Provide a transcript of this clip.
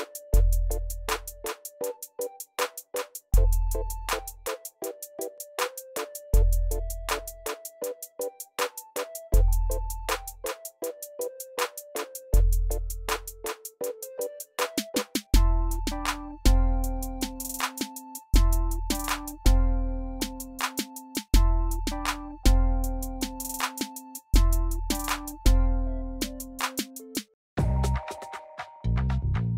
(no speech)